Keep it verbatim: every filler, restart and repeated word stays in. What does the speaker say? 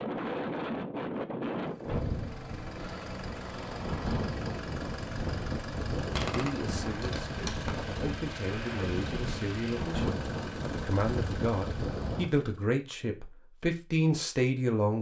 Truly a serial script, and contained the names of a serial official. At the command of the god, he built a great ship, fifteen stadia long